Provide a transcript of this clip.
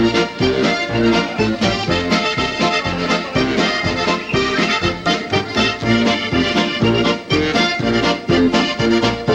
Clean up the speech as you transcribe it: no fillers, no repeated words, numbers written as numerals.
(no speech)